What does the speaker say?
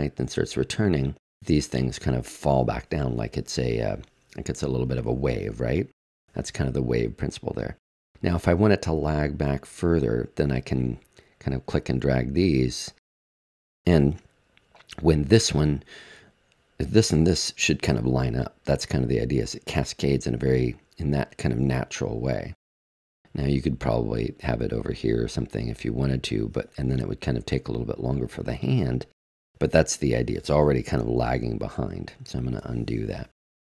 then starts returning, these things kind of fall back down like it's a little bit of a wave, right? That's kind of the wave principle there. Now, if I want it to lag back further, then I can kind of click and drag these. And when this one, this and this should kind of line up. That's kind of the idea, is it cascades in that kind of natural way. Now, you could probably have it over here or something if you wanted to, and then it would kind of take a little bit longer for the hand. But that's the idea. It's already kind of lagging behind. So I'm going to undo that.